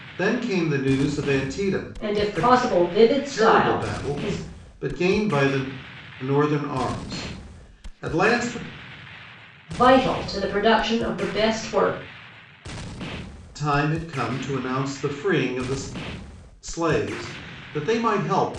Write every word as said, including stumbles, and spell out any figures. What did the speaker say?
Then came the news of Antietam, and if possible, vivid style, battle, but gained by the Northern arms. At last, vital to the production of the best work. Time had come to announce the freeing of the slaves, that they might help